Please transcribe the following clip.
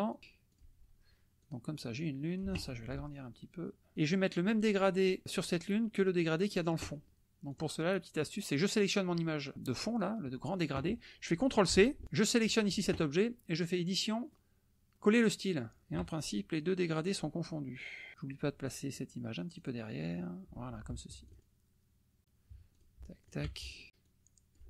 Donc comme ça j'ai une lune, ça je vais l'agrandir un petit peu, et je vais mettre le même dégradé sur cette lune que le dégradé qu'il y a dans le fond. Donc pour cela, la petite astuce, c'est que je sélectionne mon image de fond, là, le grand dégradé, je fais CTRL-C, je sélectionne ici cet objet, et je fais édition, coller le style. Et en principe, les deux dégradés sont confondus. J'oublie pas de placer cette image un petit peu derrière, voilà, comme ceci. Tac, tac.